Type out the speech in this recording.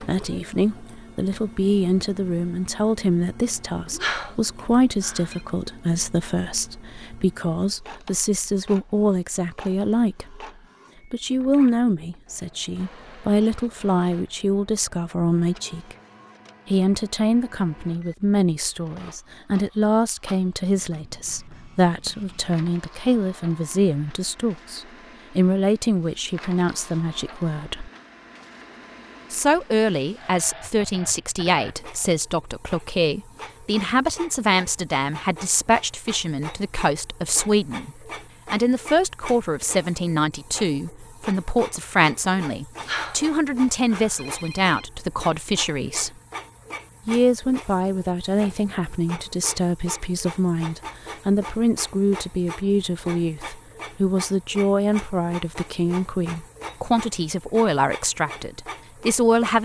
That evening, the little bee entered the room and told him that this task was quite as difficult as the first, because the sisters were all exactly alike. "But you will know me," said she, "by a little fly which you will discover on my cheek." He entertained the company with many stories, and at last came to his latest, that of turning the Caliph and Vizier into storks, in relating which he pronounced the magic word. So early as 1368, says Dr. Cloquet, the inhabitants of Amsterdam had dispatched fishermen to the coast of Sweden, and in the first quarter of 1792, from the ports of France only, 210 vessels went out to the cod fisheries. Years went by without anything happening to disturb his peace of mind, and the prince grew to be a beautiful youth, who was the joy and pride of the king and queen. Quantities of oil are extracted. This oil having